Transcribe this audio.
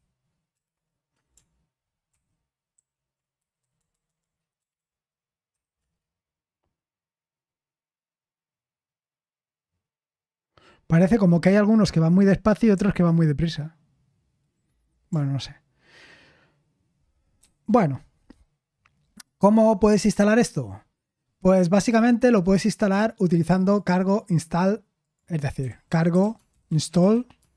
Parece como que hay algunos que van muy despacio y otros que van muy deprisa. Bueno, no sé. Bueno, ¿cómo puedes instalar esto? Pues básicamente lo puedes instalar utilizando cargo install, es decir, cargo install